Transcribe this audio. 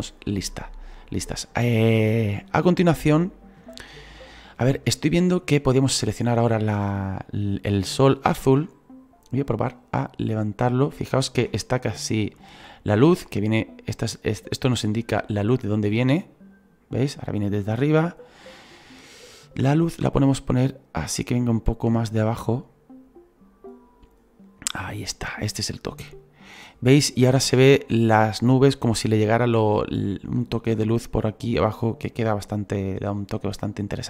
listas. A continuación, a ver, estoy viendo que podemos seleccionar ahora el sol azul. Voy a probar a levantarlo. Fijaos que está casi la luz que viene. Esto nos indica la luz de dónde viene. ¿Veis? Ahora viene desde arriba. La luz la podemos poner así que venga un poco más de abajo. Ahí está, este es el toque. ¿Veis? Y ahora se ve las nubes como si le llegara un toque de luz por aquí abajo que queda bastante, da un toque bastante interesante.